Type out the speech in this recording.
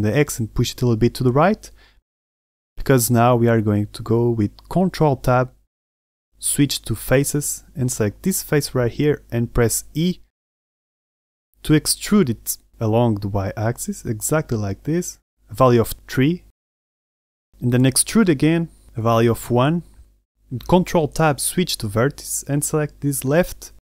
the X and push it a little bit to the right, because now we are going to go with Ctrl Tab, switch to faces and select this face right here and press E to extrude it along the Y-axis, exactly like this, a value of 3, and then extrude again, a value of 1, and Ctrl Tab, switch to vertex and select this left